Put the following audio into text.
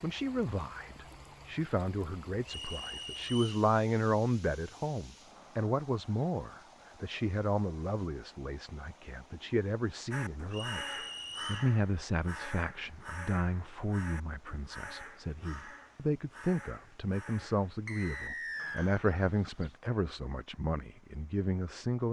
When she revived, she found to her great surprise that she was lying in her own bed at home, and what was more, that she had on the loveliest lace nightcap that she had ever seen in her life. "Let me have the satisfaction of dying for you, my princess," said he. They could think of to make themselves agreeable, and after having spent ever so much money in giving a single